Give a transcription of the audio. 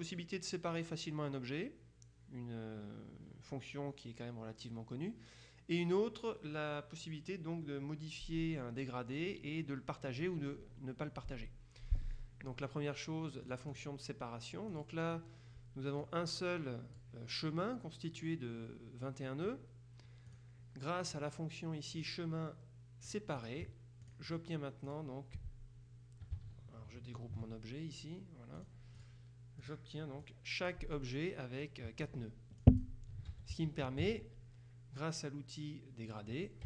Possibilité de séparer facilement un objet, une fonction qui est quand même relativement connue, et une autre, la possibilité donc de modifier un dégradé et de le partager ou de ne pas le partager. Donc la première chose, la fonction de séparation. Donc là, nous avons un seul chemin constitué de 21 nœuds. Grâce à la fonction ici chemin séparé, j'obtiens maintenant donc, alors je dégroupe mon objet ici, voilà. J'obtiens donc chaque objet avec 4 nœuds. Ce qui me permet, grâce à l'outil dégradé,